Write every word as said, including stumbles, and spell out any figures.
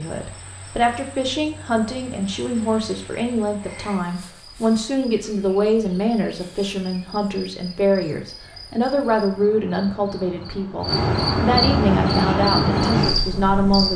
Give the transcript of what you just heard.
But after fishing, hunting, and shoeing horses for any length of time, one soon gets into the ways and manners of fishermen, hunters, and farriers, and other rather rude and uncultivated people. And that evening I found out that Tempest was not among the